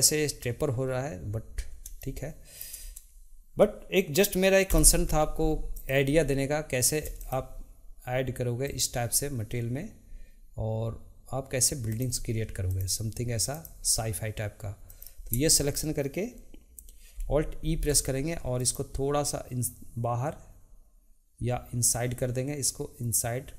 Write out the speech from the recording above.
ऐसे टेपर हो रहा है, बट ठीक है। बट एक जस्ट मेरा एक कंसर्न था आपको आइडिया देने का, कैसे आप ऐड करोगे इस टाइप से मटेरियल में और आप कैसे बिल्डिंग्स क्रिएट करोगे, समथिंग ऐसा साई-फाई टाइप का। तो ये सिलेक्शन करके ऑल्ट ई प्रेस करेंगे और इसको थोड़ा सा बाहर या इनसाइड कर देंगे, इसको इनसाइड